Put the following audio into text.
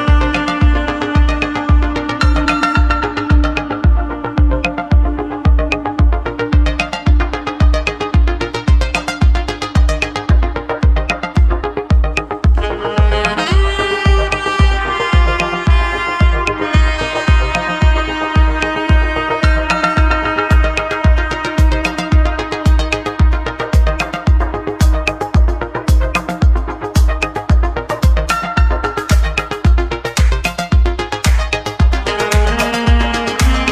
(no speech)